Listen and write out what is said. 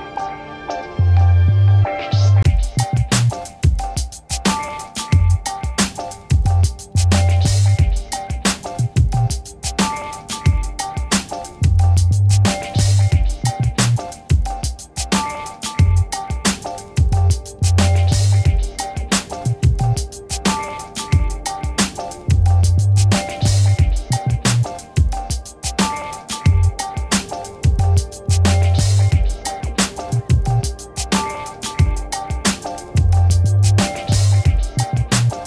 (no speech)